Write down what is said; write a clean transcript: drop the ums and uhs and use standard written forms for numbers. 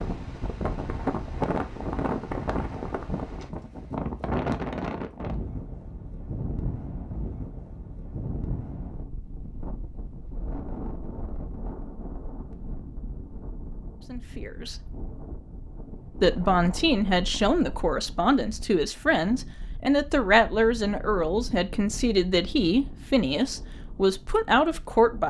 And fears. That Bonteen had shown the correspondence to his friends, and that the Rattlers and Earls had conceded that he, Phineas, was put out of court by